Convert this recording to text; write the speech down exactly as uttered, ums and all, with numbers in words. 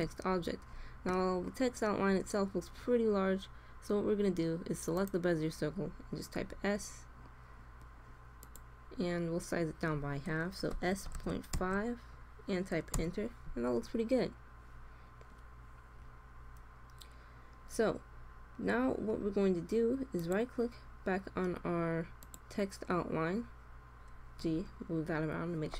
text object. Now the text outline itself looks pretty large, so what we're going to do is select the Bezier circle and just type S, and we'll size it down by half, so S zero point five, and type enter, and that looks pretty good. So now what we're going to do is right click back on our text outline, G, move that around to make